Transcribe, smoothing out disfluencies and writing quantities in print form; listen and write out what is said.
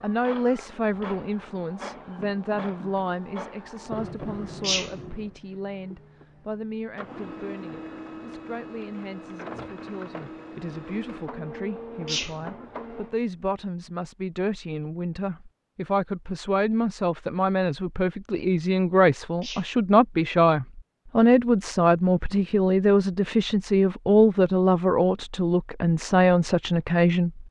A no less favourable influence than that of lime is exercised upon the soil of peaty land by the mere act of burning it. This greatly enhances its fertility. It is a beautiful country, he replied, but these bottoms must be dirty in winter. If I could persuade myself that my manners were perfectly easy and graceful, I should not be shy. On Edward's side, more particularly, there was a deficiency of all that a lover ought to look and say on such an occasion.